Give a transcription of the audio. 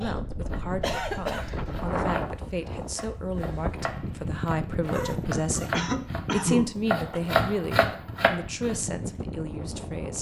dwelt with pardon and pride on the fact that fate had so early marked him for the high privilege of possessing. It seemed to me that they had really, in the truest sense of the ill-used phrase,